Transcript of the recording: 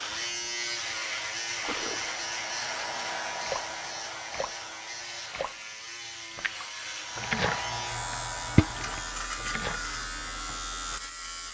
(no speech)